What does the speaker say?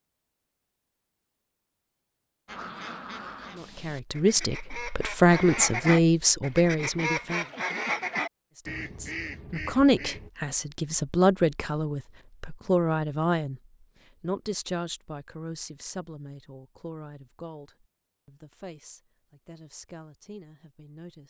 Not characteristic, but fragments of leaves or berries may be found. Glauconic acid gives a blood red colour with perchloride of iron, not discharged by corrosive sublimate or chloride of gold. Of the face, like that of Scarlatina, have been noticed.